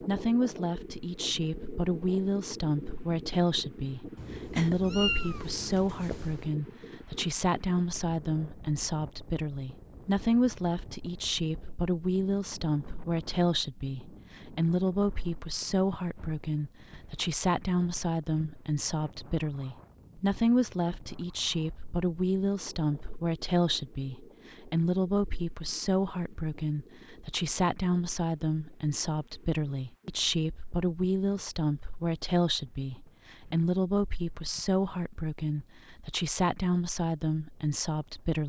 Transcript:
Nothing was left to each sheep but a wee little stump where a tail should be, and Little Bo Peep was so heartbroken that she sat down beside them and sobbed bitterly. Nothing was left to each sheep but a wee little stump where a tail should be, and Little Bo Peep was so heartbroken that she sat down beside them and sobbed bitterly. Nothing was left to each sheep but a wee little stump where a tail should be, and Little Bo Peep was so heartbroken that she sat down beside them and sobbed bitterly. Each sheep but a wee little stump where a tail should be, and Little Bo Peep was so heartbroken that she sat down beside them and sobbed bitterly.